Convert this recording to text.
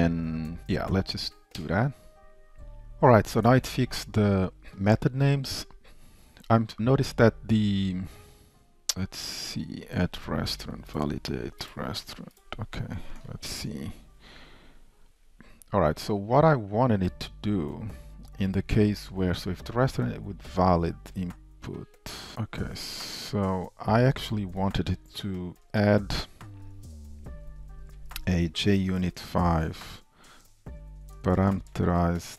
And yeah, let's just do that. Alright, so now it fixed the method names. I've noticed that the, let's see, add restaurant, validate restaurant. Okay, let's see. Alright, so what I wanted it to do in the case where, so if the restaurant, it would valid input. Okay, so I actually wanted it to add a JUnit 5 parameterized